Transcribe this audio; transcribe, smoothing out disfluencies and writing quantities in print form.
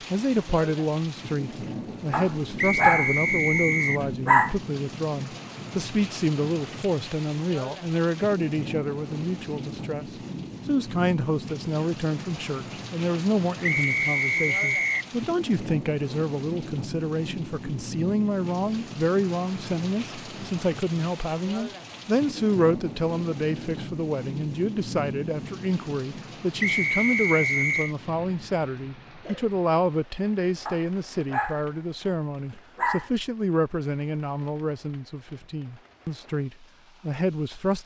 As they departed along the street, a head was thrust out of an upper window of his lodging and quickly withdrawn. The speech seemed a little forced and unreal, and they regarded each other with a mutual distress. Sue's kind hostess now returned from church, and there was no more intimate conversation. "But don't you think I deserve a little consideration for concealing my very wrong sentiments, since I couldn't help having them?" Then Sue wrote to tell him the day fixed for the wedding, and Jude decided, after inquiry, that she should come into residence on the following Saturday, which would allow of a 10 days' stay in the city prior to the ceremony, sufficiently representing a nominal residence of 15. On the street, a head was thrust